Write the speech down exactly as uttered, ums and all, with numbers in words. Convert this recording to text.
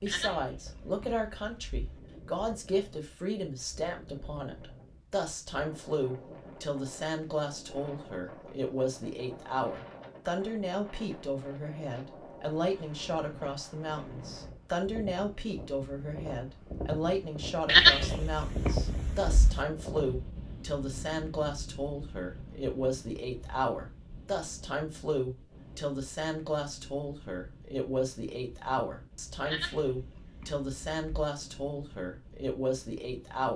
Besides, look at our country. God's gift of freedom is stamped upon it. Thus time flew, till the sandglass told her it was the eighth hour. Thunder now peeped over her head, and lightning shot across the mountains. Thunder now peeped over her head, and lightning shot across the mountains. Thus time flew, till the sandglass told her it was the eighth hour. Thus time flew, till the sandglass told her it was the eighth hour. Time flew, till the sandglass told her it was the eighth hour.